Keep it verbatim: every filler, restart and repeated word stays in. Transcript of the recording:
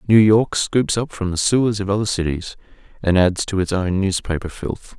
New York scoops up from the sewers of other cities and adds to its own newspaper filth.